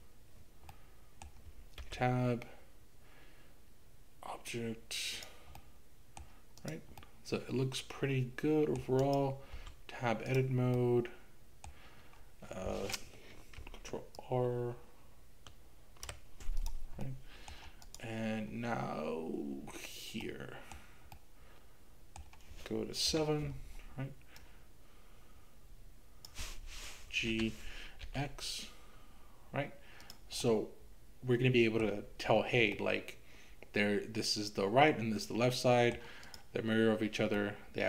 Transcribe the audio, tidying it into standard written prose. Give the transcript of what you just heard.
tab, object, right? So it looks pretty good overall. Tab edit mode, Control R, right? And now here, go to 7, right? G, X, right? So we're going to be able to tell, hey, like this is the right and this is the left side. They're mirror of each other. They have